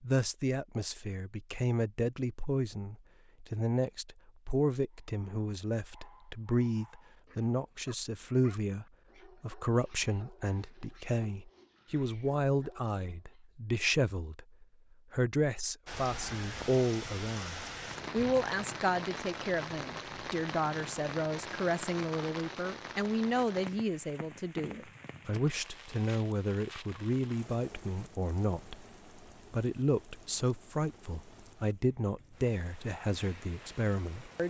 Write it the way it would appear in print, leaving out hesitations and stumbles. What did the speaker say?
Thus the atmosphere became a deadly poison to the next poor victim who was left to breathe the noxious effluvia of corruption and decay. She was wild-eyed, dishevelled, her dress fastened all around. "We will ask God to take care of them, dear daughter," said Rose, caressing the little weeper, "and we know that He is able to do it." I wished to know whether it would really bite me or not, but it looked so frightful I did not dare to hazard the experiment.